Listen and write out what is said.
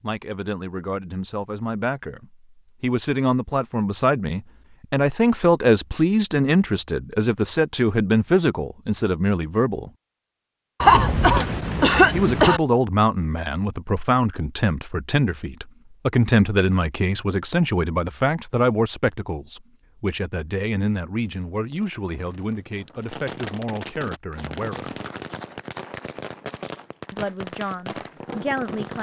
Mike evidently regarded himself as my backer. He was sitting on the platform beside me, and I think felt as pleased and interested as if the set-to had been physical instead of merely verbal. He was a crippled old mountain man with a profound contempt for tenderfeet, a contempt that in my case was accentuated by the fact that I wore spectacles, which at that day and in that region were usually held to indicate a defective moral character in the wearer. Blood was drawn, gallantly